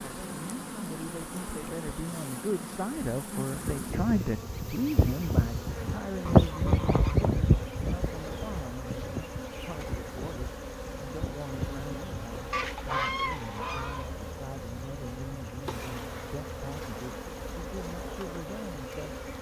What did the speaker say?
I believe they think they better be on the good side of, or if they tried to please him by hiring him to do